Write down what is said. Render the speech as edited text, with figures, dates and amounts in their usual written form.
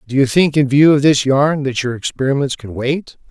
Do you think, in view of this yarn, that your experiments can wait?